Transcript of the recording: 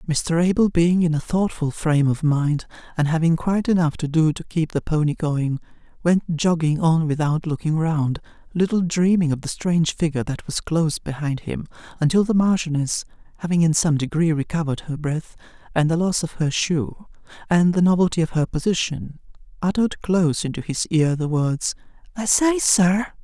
Mr. Abel, being in a thoughtful frame of mind, and having quite enough to do to keep the pony going, went jogging on without looking round, little dreaming of the strange figure that was close behind him, until the Marchioness, having in some degree recovered her breath, and the loss of her shoe, and the novelty of her position, uttered close into his ear the words, "I say, sir!"